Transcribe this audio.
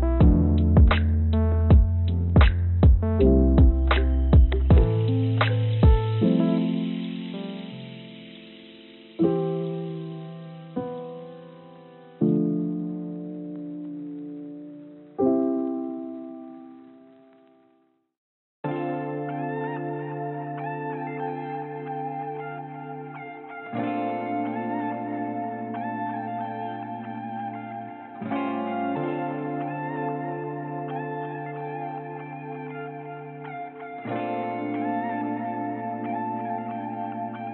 (no speech)